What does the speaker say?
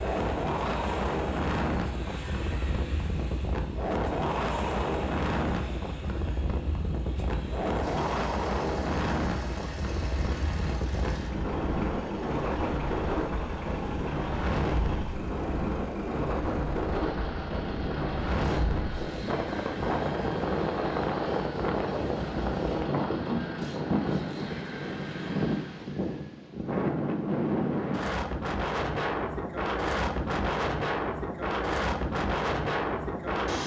Musica